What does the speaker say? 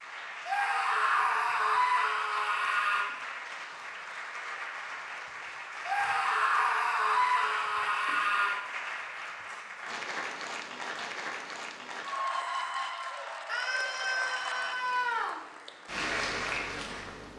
(no speech)